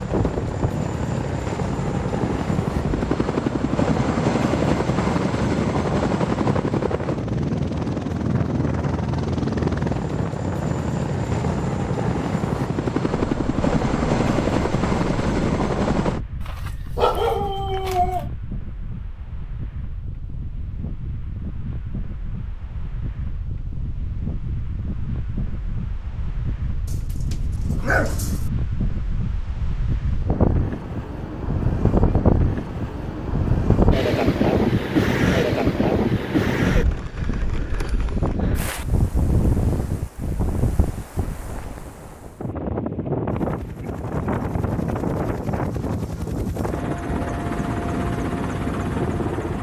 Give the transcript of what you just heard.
(no speech)